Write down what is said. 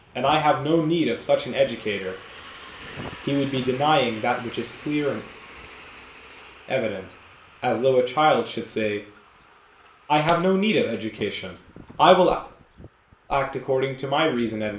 and I have no need of such an educator, he would be denying that which is clear and evident, as though a child should say, I have no need of education. I will act according to my reason and